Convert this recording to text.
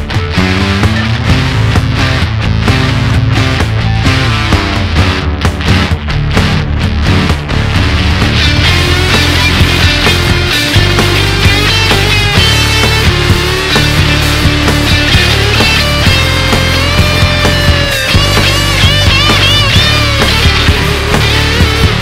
(no speech)